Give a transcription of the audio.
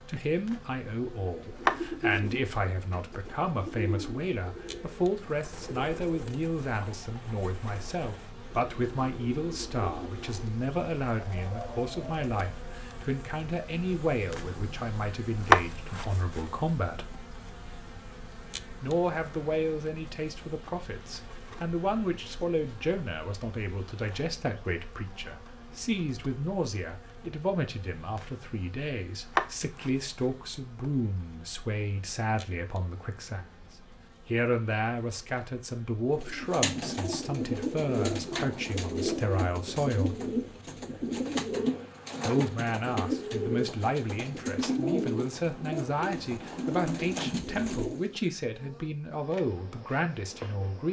To him I owe all, and if I have not become a famous whaler, the fault rests neither with Niels Anderson nor with myself, but with my evil star, which has never allowed me in the course of my life to encounter any whale with which I might have engaged in honourable combat. Nor have the whales any taste for the prophets, and the one which swallowed Jonah was not able to digest that great preacher. Seized with nausea, it vomited him after 3 days. Sickly stalks of broom swayed sadly upon the quicksands. Here and there were scattered some dwarf shrubs and stunted firs crouching on the sterile soil. The old man asked, with the most lively interest, and even with a certain anxiety, about an ancient temple, which he said had been of old the grandest in all Greece.